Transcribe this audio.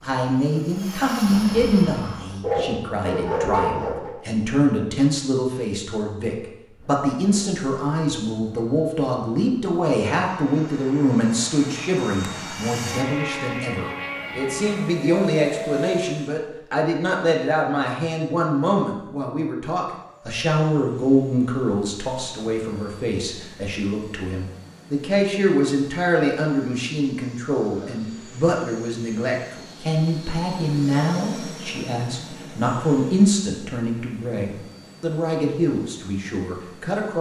"I made him come, didn't I?" she cried in triumph, and turned a tense little face toward Vic. But the instant her eyes moved, the wolf dog leaped away half the width of the room and stood shivering, more devilish than ever. It seemed to be the only explanation, but I did not let it out of my hand one moment while we were talking. A shower of golden curls tossed away from her face as she looked to him. The cashier was entirely under machine control, and Butler was neglectful. "Can you pat him now?" she asked, not for an instant turning to Greg. The Ragged Hills, to be sure, cut across